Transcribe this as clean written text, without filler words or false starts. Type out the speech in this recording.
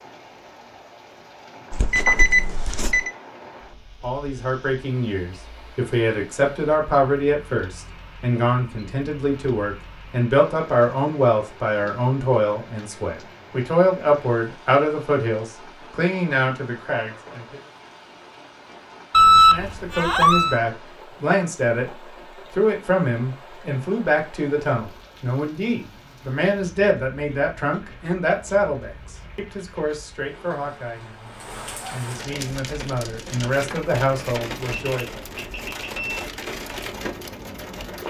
All these heartbreaking years, if we had accepted our poverty at first, and gone contentedly to work, and built up our own wealth by our own toil and sweat. We toiled upward out of the foothills, clinging now to the crags, and snatched the coat from his back, glanced at it, threw it from him, and flew back to the tunnel. No, indeed. The man is dead that made that trunk and that saddlebags. He kept his course straight for Hawkeye now, and his meeting with his mother and the rest of the household was joyful.